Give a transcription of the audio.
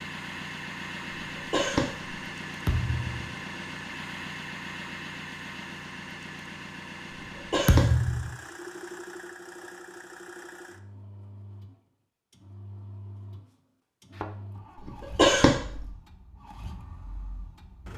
(no speech)